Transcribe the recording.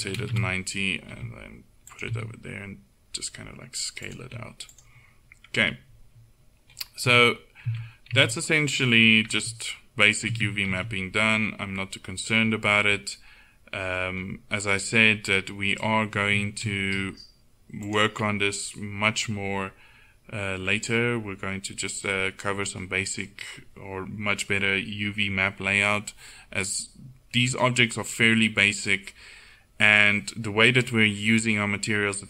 say that 90 and then put it over there and just kind of like scale it out. Okay, so that's essentially just basic UV mapping done. I'm not too concerned about it. As I said, that we are going to work on this much more later. We're going to just cover some basic or much better UV map layout, as these objects are fairly basic, and the way that we're using our materials